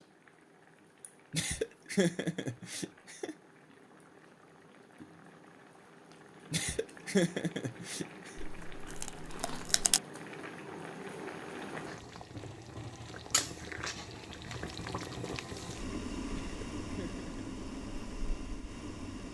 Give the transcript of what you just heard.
(no speech)